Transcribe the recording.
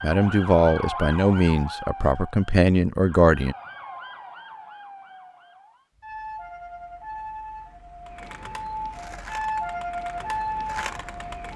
Madame Duval is by no means a proper companion or guardian.